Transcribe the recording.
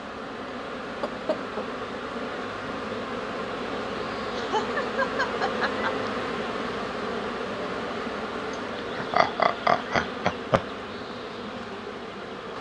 (no speech)